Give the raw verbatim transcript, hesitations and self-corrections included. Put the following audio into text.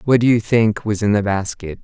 What do you think was in the basket?